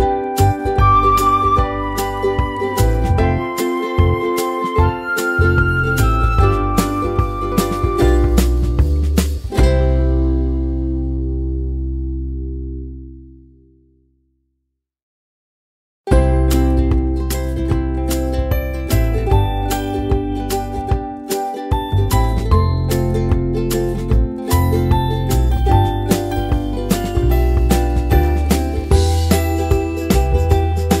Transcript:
(no speech)